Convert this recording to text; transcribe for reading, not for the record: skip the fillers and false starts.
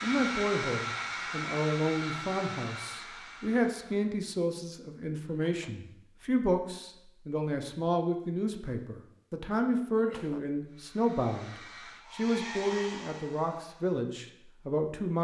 In my boyhood, in our lonely farmhouse, we had scanty sources of information, few books, and only a small weekly newspaper. The time referred to in Snowbound, she was boarding at the Rocks Village, about 2 miles